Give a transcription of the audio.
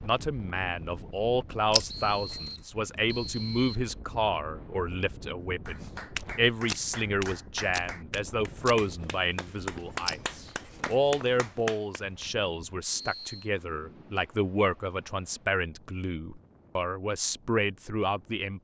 Not a man of all Klaus' thousands was able to move his car or lift a weapon. Every slinger was jammed, as though frozen by invisible ice. All their balls and shells were stuck together like the work of a transparent glue. War was spread throughout the empire.